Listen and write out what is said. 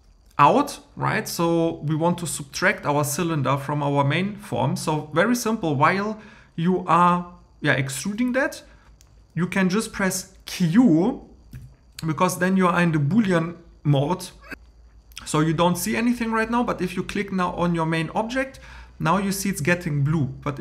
out, right? So we want to subtract our cylinder from our main form. So very simple, while you are extruding that, you can just press Q, because then you are in the Boolean mode. So you don't see anything right now, but if you click now on your main object, now you see it's getting blue. But